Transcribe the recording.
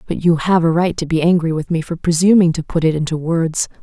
But you have a right to be angry with me for presuming to put it into words.